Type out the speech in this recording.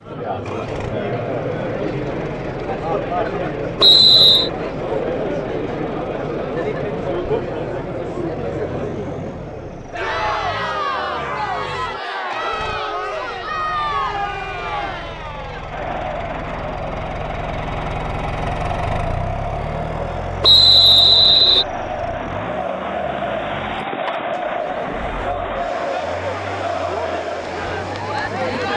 (no speech)